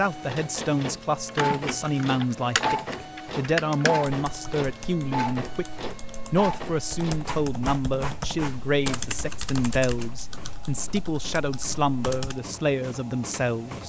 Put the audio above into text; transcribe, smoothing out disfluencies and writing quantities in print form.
South the headstones cluster, the sunny mounds lie thick, the dead are more in muster at Hughley than at Wick. North for a soon-told number, chill graves the sexton delves, in steeple-shadowed slumber the slayers of themselves.